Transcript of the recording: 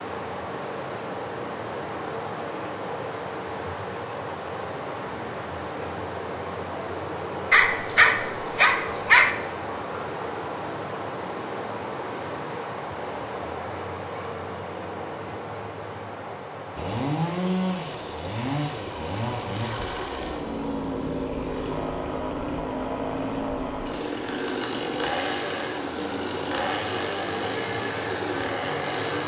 (no speech)